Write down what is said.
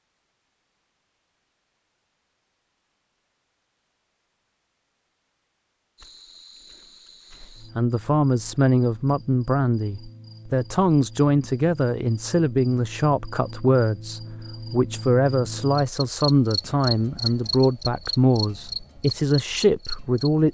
and the farmers smelling of mutton brandy, their tongues joined together in syllabing the sharp-cut words, which forever slice asunder time and the broad-backed moors. It is a ship with all its